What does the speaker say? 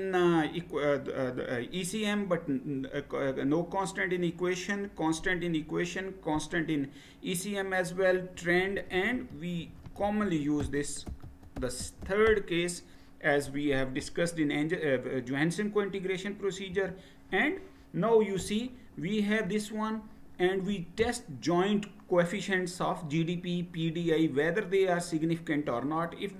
ECM, but no constant in equation, constant in equation, constant in ECM as well, trend, and we commonly use this, the third case, as we have discussed in Johansson co-integration procedure. And now you see we have this one, and we test joint coefficients of GDP, PDI, whether they are significant or not. If